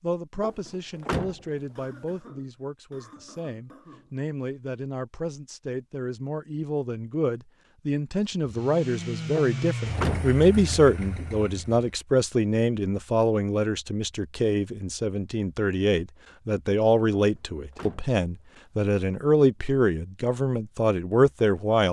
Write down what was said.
Though the proposition illustrated by both of these works was the same, namely that in our present state there is more evil than good, the intention of the writers was very different. We may be certain, though it is not expressly named in the following letters to Mr. Cave in 1738, that they all relate to it. That at an early period government thought it worth their while